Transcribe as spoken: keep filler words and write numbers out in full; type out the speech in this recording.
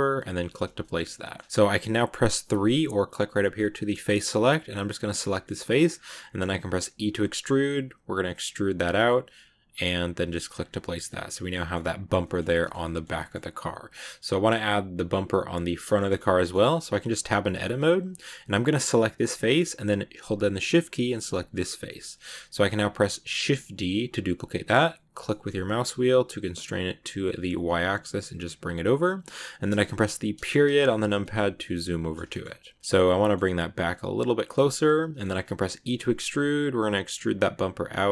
and then click to place that. So I can now press three or click right up here to the face select, and I'm just going to select this face, and then I can press E to extrude. We're going to extrude that out, and then just click to place that. So we now have that bumper there on the back of the car. So I want to add the bumper on the front of the car as well. So I can just tab into edit mode, and I'm going to select this face and then hold down the shift key and select this face. So I can now press shift D to duplicate that. Click with your mouse wheel to constrain it to the Y axis and just bring it over. And then I can press the period on the numpad to zoom over to it. So I want to bring that back a little bit closer, and then I can press E to extrude. We're going to extrude that bumper out.